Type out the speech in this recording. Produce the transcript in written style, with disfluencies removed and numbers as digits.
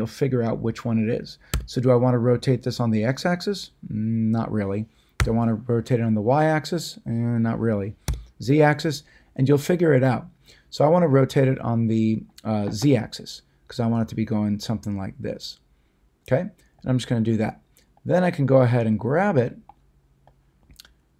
You'll figure out which one it is. So do I want to rotate this on the x-axis? Not really. Do I want to rotate it on the y-axis? Not really. Z-axis? And you'll figure it out. So I want to rotate it on the z-axis because I want it to be going something like this. Okay? And I'm just going to do that. Then I can go ahead and grab it